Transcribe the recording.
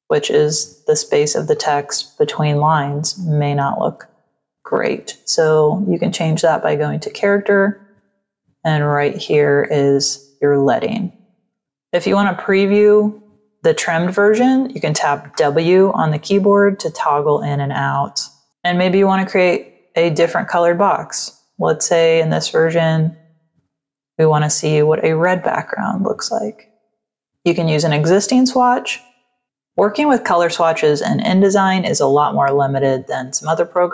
which is the space of the text between lines, may not look great. So you can change that by going to character, and right here is your leading. If you want to preview the trimmed version, you can tap W on the keyboard to toggle in and out. And maybe you want to create a different colored box. Let's say in this version, we want to see what a red background looks like. You can use an existing swatch. Working with color swatches in InDesign is a lot more limited than some other programs.